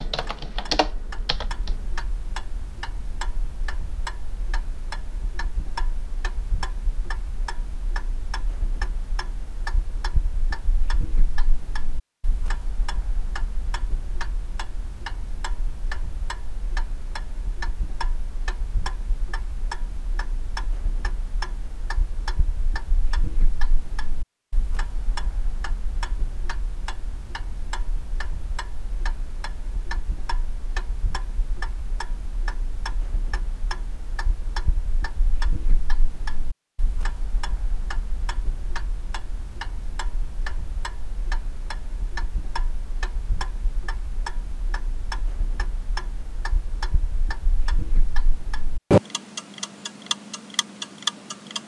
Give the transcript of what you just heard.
(no speech)